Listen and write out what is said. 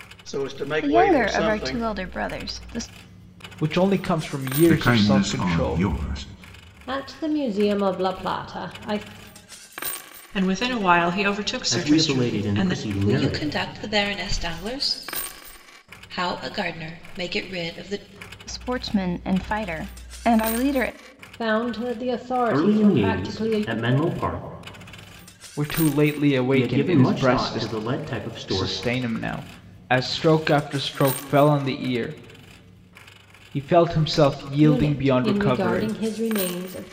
so as to make way for something. The younger of our 2 elder brothers. Which only comes from years of self-control. At the Museum of La Plata, And within a while he overtook Sir Tristram, Will you conduct the Baroness Danglars? How a gardener may get rid of the sportsman and fighter, and our leader found that the authorities were practically at Menlo Park. We're too lately awakened in his breast to sustain him now. As stroke after stroke fell on the ear, he felt himself yielding beyond recovery.